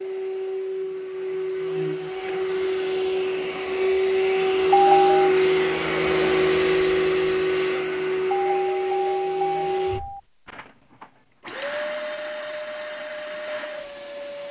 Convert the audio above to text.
(no speech)